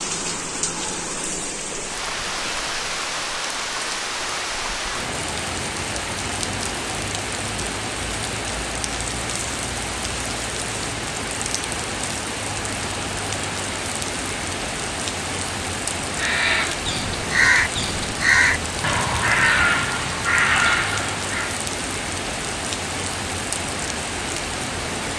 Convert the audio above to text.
(no speech)